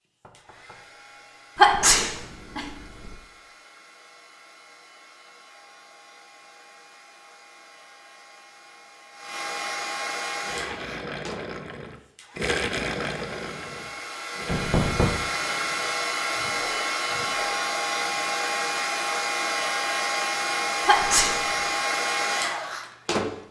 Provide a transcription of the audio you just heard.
(no speech)